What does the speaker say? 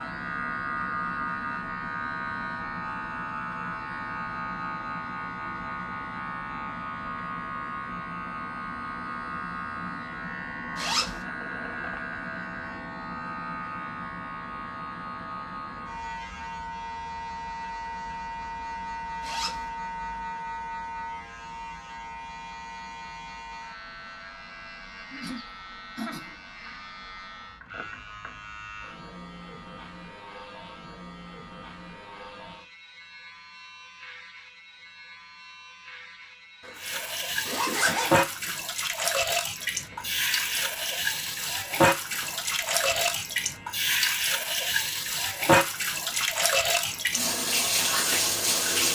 (no speech)